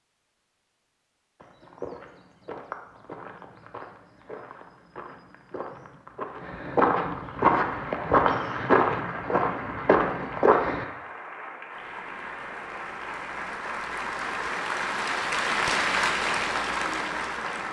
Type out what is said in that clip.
(no speech)